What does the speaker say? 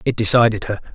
It decided her